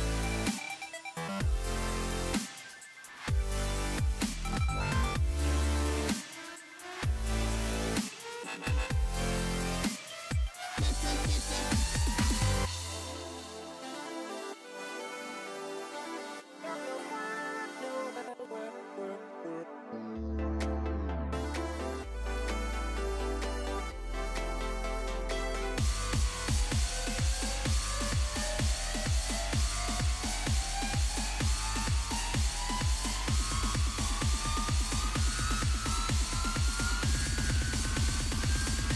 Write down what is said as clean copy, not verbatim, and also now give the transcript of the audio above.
(no speech)